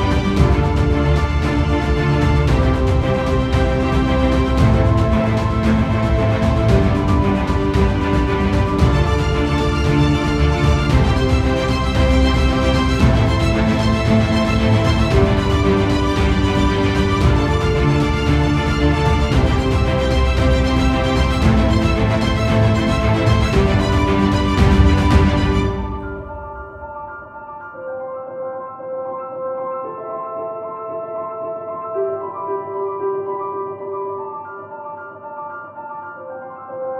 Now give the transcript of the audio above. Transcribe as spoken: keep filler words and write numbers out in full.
(no speech)